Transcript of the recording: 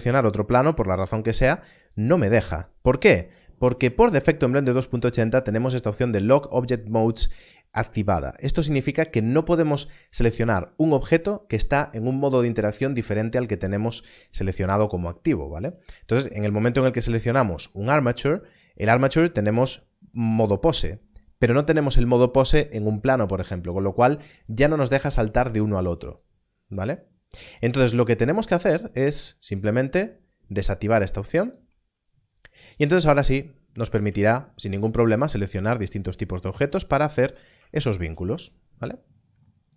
seleccionar otro plano, por la razón que sea, no me deja. ¿Por qué? Porque por defecto en Blender 2.80 tenemos esta opción de Lock Object Modes activada. Esto significa que no podemos seleccionar un objeto que está en un modo de interacción diferente al que tenemos seleccionado como activo, ¿vale? Entonces, en el momento en el que seleccionamos un Armature, el Armature tenemos modo pose, pero no tenemos el modo pose en un plano, por ejemplo, con lo cual ya no nos deja saltar de uno al otro, ¿vale? Entonces, lo que tenemos que hacer es simplemente desactivar esta opción. Y entonces ahora sí nos permitirá sin ningún problema seleccionar distintos tipos de objetos para hacer esos vínculos, ¿vale?